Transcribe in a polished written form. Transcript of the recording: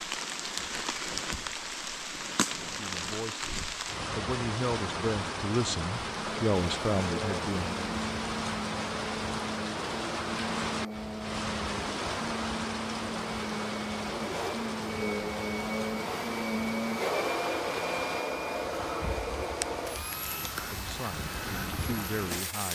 But when he held his breath to listen, he always found it had been. The sun is too very high